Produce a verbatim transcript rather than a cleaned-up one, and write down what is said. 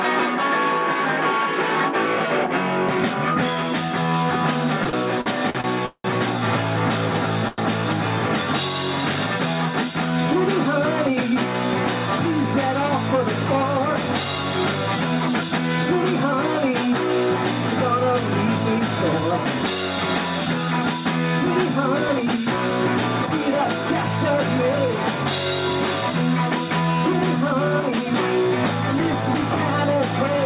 (no speech)